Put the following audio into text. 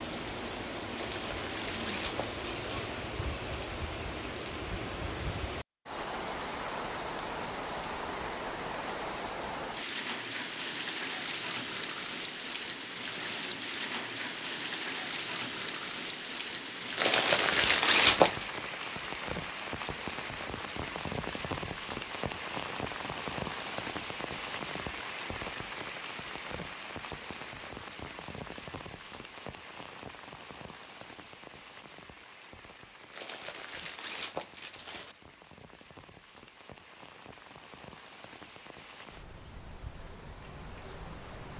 (no speech)